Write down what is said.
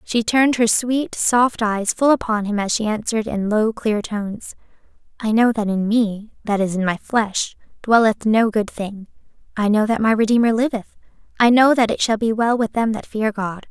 She turned her sweet, soft eyes full upon him as she answered in low, clear tones, "I know that in me, that is in my flesh, dwelleth no good thing. I know that my Redeemer liveth. I know that it shall be well with them that fear God,